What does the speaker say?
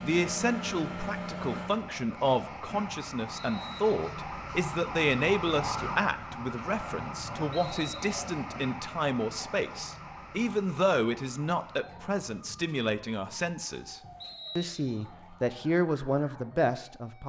The essential practical function of consciousness and thought is that they enable us to act with reference to what is distant in time or space, even though it is not at present stimulating our senses. To see that here was one of the best of